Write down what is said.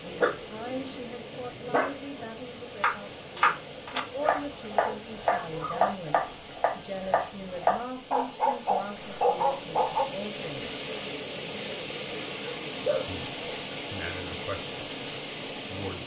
Ay, sinuport lang din natin ito pero before you choose to be downward. Jealous me with muffins and glasses of water. Now, question.